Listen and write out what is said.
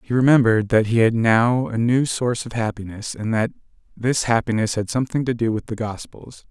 He remembered that he had now a new source of happiness, and that this happiness had something to do with the Gospels.